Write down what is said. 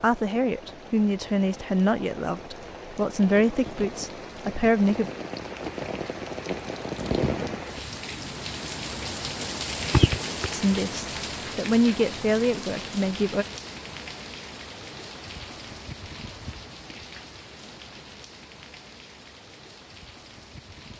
Arthur Herriot, whom the attorneys had not yet loved, bought some very thick boots, a pair of knickerbockers, and this, that when you get fairly at work you may give